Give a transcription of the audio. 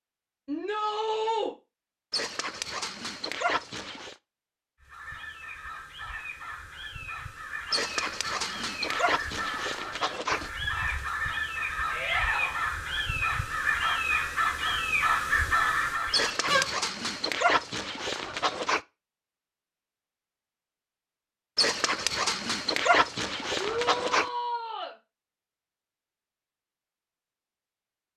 No!